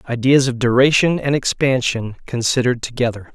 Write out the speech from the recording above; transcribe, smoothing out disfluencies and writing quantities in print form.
Ideas of duration and expansion considered together.